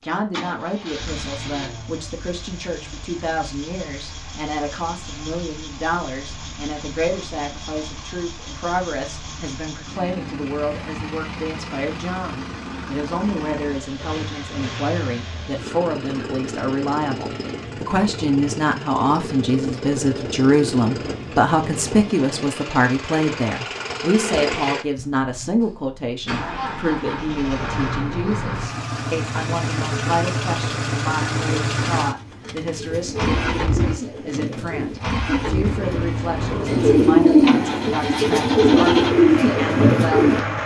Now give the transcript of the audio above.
John did not write the epistles then, which the Christian church for 2,000 years, and at a cost of millions of dollars, and at the greater sacrifice of truth and progress, has been proclaiming to the world as the work they inspired John. It is only where there is intelligence and inquiry that 4 of them at least are reliable. The question is not how often Jesus visited Jerusalem, but how conspicuous was the part he played there. We say Paul gives not a single quotation to prove that he knew of the teaching Jesus. On one of the most vital questions in modern religious thought, the historicity of Jesus is in print. Few further reflections and some minor points of Dr. Patrick's argument.